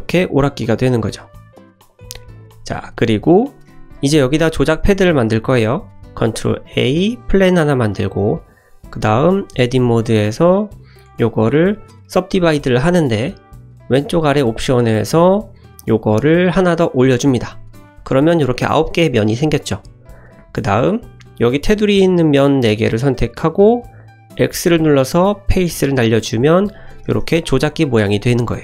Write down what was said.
이렇게 오락기가 되는 거죠. 자, 그리고 이제 여기다 조작 패드를 만들 거예요. Ctrl A, 플랜 하나 만들고 그 다음 에딧 모드에서 요거를 subdivide를 하는데 왼쪽 아래 옵션에서 요거를 하나 더 올려줍니다. 그러면 이렇게 9개의 면이 생겼죠. 그 다음 여기 테두리 있는 면 4개를 선택하고 X를 눌러서 페이스를 날려주면 이렇게 조작기 모양이 되는 거예요.